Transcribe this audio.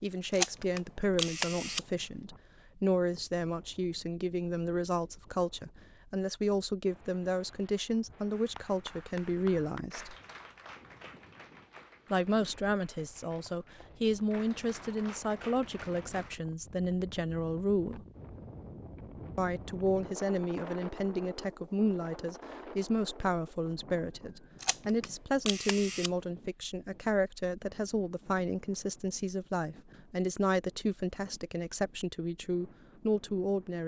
Even Shakespeare and the pyramids are not sufficient, nor is there much use in giving them the results of culture, unless we also give them those conditions under which culture can be realized. Like most dramatists also, he is more interested in the psychological exceptions than in the general rule. Right to warn his enemy of an impending attack of moonlighters is most powerful and spirited, and it is pleasant to meet in modern fiction a character that has all the fine inconsistencies of life, and is neither too fantastic an exception to be true, nor too ordinary